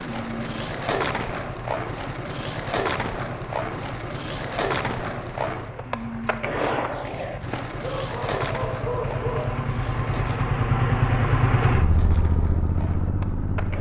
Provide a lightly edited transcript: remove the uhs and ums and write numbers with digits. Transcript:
(no speech)